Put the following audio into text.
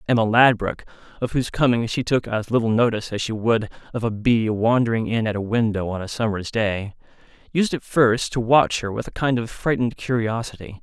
Emma Ladbruk, of whose coming she took as little notice as she would of a bee wandering in at a window on a summer's day, used at first to watch her with a kind of frightened curiosity,